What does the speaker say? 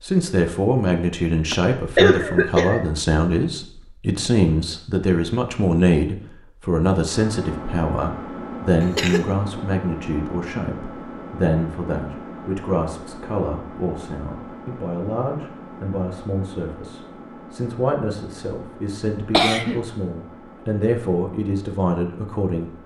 Since therefore magnitude and shape are further from colour than sound is, it seems that there is much more need for another sensitive power than can grasp magnitude or shape than for that which grasps colour or sound, by a large and by a small surface, since whiteness itself is said to be great or small, and therefore it is divided according